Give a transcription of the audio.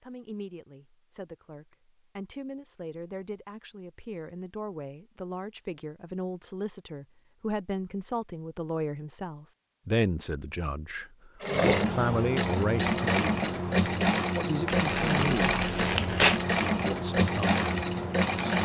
"Coming immediately," said the clerk, and 2 minutes later there did actually appear in the doorway the large figure of an old solicitor who had been consulting with the lawyer himself. "Then," said the judge, "what family or race? What is it concern you?" said the judge. "What stock are you?"